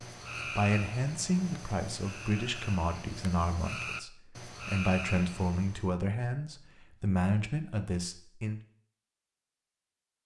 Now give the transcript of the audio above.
By enhancing the price of British commodities in our markets, and by transforming to other hands the management of this